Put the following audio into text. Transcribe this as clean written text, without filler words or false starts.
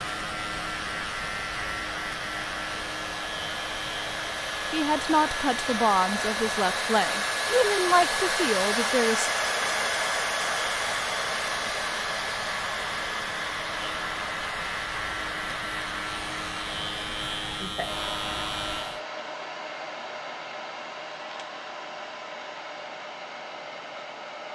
He had not cut the bonds of his left leg. Women like to feel that there is... Okay.